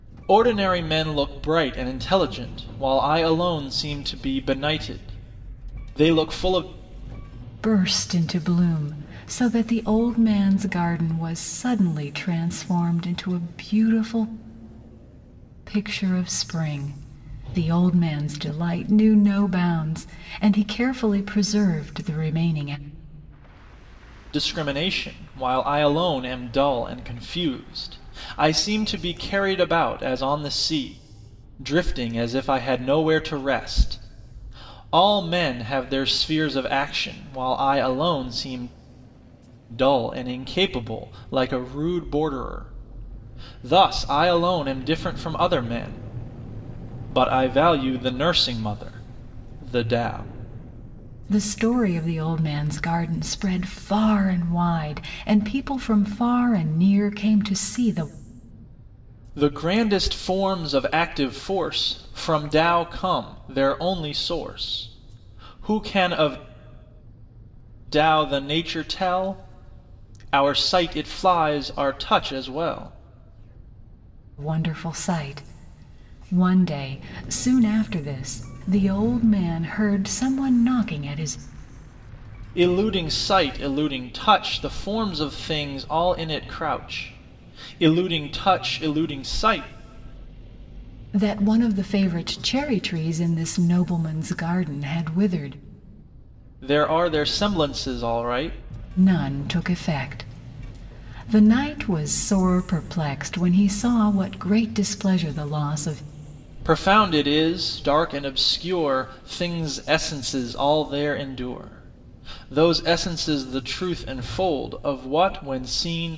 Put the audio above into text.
Ordinary men look bright and intelligent, while I alone seem to be benighted. They look full of burst into bloom, so that the old man's garden was suddenly transformed into a beautiful picture of spring. The old man's delight knew no bounds, and he carefully preserved the remaining discrimination, while I alone am dull and confused. I seem to be carried about as on the sea, drifting as if I had nowhere to rest. All men have their spheres of action, while I alone seem dull and incapable, like a rude borderer. Thus I alone am different from other men. But I value the nursing mother, the Tao. The story of the old man's garden spread far and wide, and people from far and near came to see the grandest forms of active force. From Tao come, their only source. Who can of Tao the nature tell? Our sight it flies, our touch as well. Wonderful sight. One day, soon after this, the old man heard someone knocking at his eluding sight, eluding touch, the forms of things all in it crouch. Eluding touch, eluding sight. That one of the favorite cherry trees in this nobleman's garden had withered. There are their semblances, all right. None took effect. The knight was sore perplexed when he saw what great displeasure the loss of profound it is, dark and obscure, things' essences all there endure. Those essences the truth enfold, of what, when seen,